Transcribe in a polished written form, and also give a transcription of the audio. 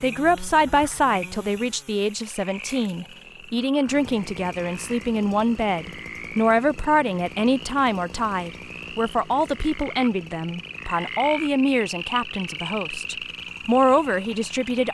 They grew up side by side till they reached the age of 17, eating and drinking together and sleeping in one bed, nor ever parting at any time or tide, wherefore all the people envied them upon all the emirs and captains of the host. Moreover, he distributed